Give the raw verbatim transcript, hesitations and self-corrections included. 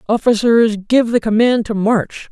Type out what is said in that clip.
Officers, give the command to march.